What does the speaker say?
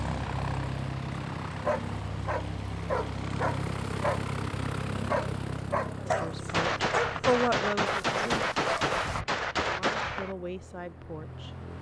For what relatively little wayside porch.